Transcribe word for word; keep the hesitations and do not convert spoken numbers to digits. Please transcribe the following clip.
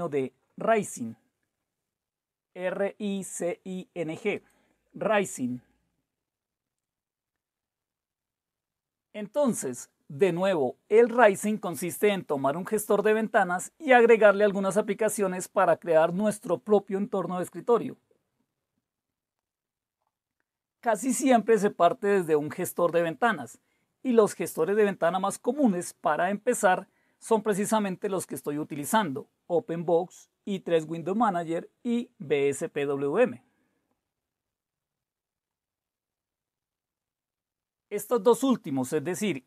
de Ricing, R I C I N G, Ricing. Entonces, de nuevo, el Ricing consiste en tomar un gestor de ventanas y agregarle algunas aplicaciones para crear nuestro propio entorno de escritorio. Casi siempre se parte desde un gestor de ventanas, y los gestores de ventana más comunes para empezar son precisamente los que estoy utilizando: OpenBox, i tres Window Manager y B S P W M. Estos dos últimos, es decir,